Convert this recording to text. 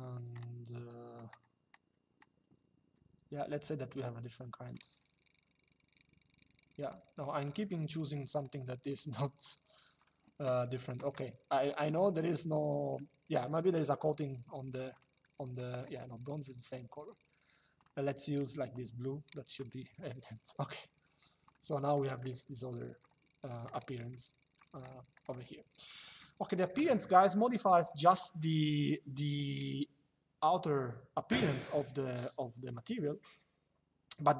And yeah, let's say that we have a different kind. Yeah, no, I'm choosing something that is not different. Okay, I know there is no, yeah, maybe there is a coating on the yeah, no, bronze is the same color. Let's use like this blue, that should be evident. Okay, so now we have this other appearance over here. Okay, the appearance, guys, modifies just the outer appearance of the material, but